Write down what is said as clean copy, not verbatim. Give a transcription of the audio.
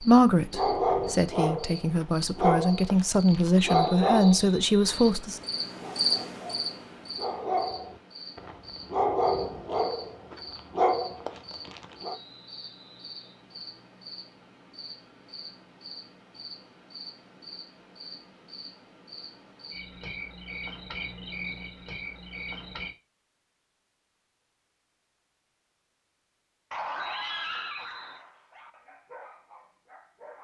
"Margaret," said he, taking her by surprise and getting sudden possession of her hand so that she was forced to...